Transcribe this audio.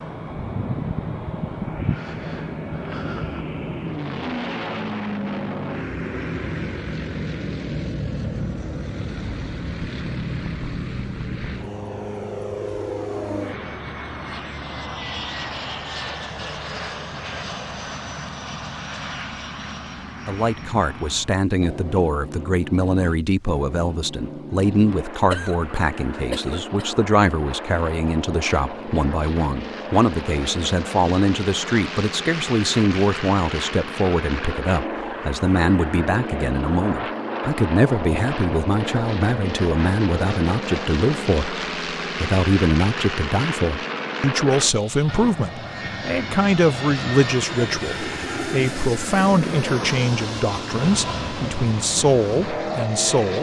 A light cart was standing at the door of the great millinery depot of Elvaston, laden with cardboard packing cases which the driver was carrying into the shop one by one. One of the cases had fallen into the street, but it scarcely seemed worthwhile to step forward and pick it up, as the man would be back again in a moment. I could never be happy with my child married to a man without an object to live for, without even an object to die for. Mutual self-improvement, a kind of religious ritual. A profound interchange of doctrines between soul and soul.